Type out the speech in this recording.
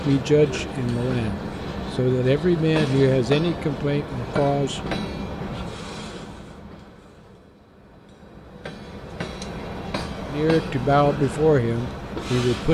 be judged in the land, so that every man who has any complaint or cause near to bow before him, he would put